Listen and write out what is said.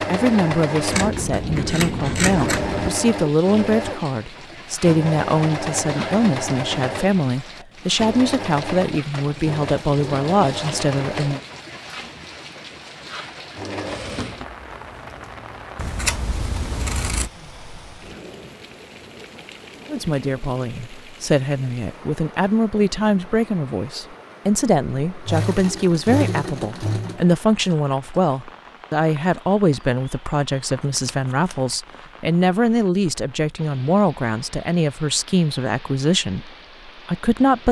Every member of the Smart Set in the 10 o'clock mail received a little engraved card stating that owing to sudden illness in the Shad family, the Shad Musicale for that evening would be held at Bolivar Lodge instead of in "Words, my dear Pauline," said Henriette, with an admirably timed break in her voice. Incidentally, Jakubinski was very affable, and the function went off well. I had always been with the projects of Mrs. Van Raffles, and never in the least objecting on moral grounds to any of her schemes of acquisition. I could not but